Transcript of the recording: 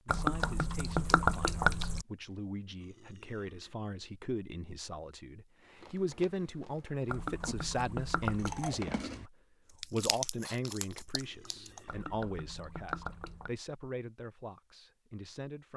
Besides his taste for the fine arts, which Luigi had carried as far as he could in his solitude, he was given to alternating fits of sadness and enthusiasm, was often angry and capricious, and always sarcastic. They separated their flocks, and descended from